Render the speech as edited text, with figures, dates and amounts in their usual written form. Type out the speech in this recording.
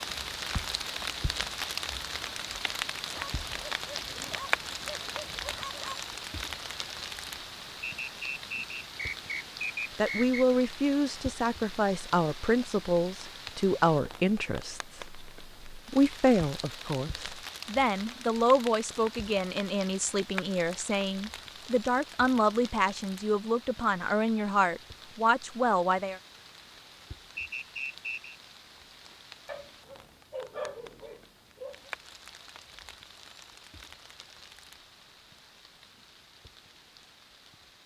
That we will refuse to sacrifice our principles to our interests. We fail, of course. Then the low voice spoke again in Annie's sleeping ear, saying, "The dark, unlovely passions you have looked upon are in your heart. Watch well why they are."